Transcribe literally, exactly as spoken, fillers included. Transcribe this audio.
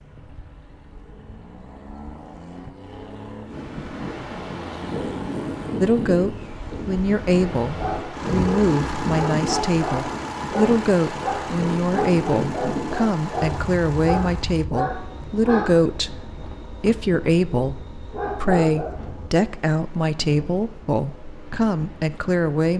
Little goat, when you're able, remove my nice table. Little goat, when you're able, come and clear away my table. Little goat, if you're able, pray, deck out my table. Come and clear away